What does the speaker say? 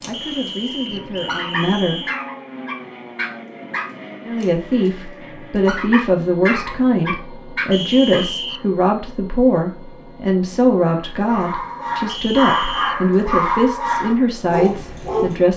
I could have reasoned with her on the matter. Merely a thief, but a thief of the worst kind, a Judas who robbed the poor, and so robbed God. She stood up, and with her fists in her sides, the dress